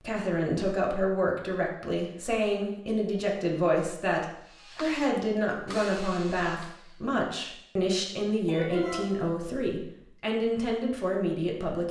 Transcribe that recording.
Catherine took up her work directly, saying in a dejected voice that her head did not run upon Bath much, finished in the year 1803, and intended for immediate publication.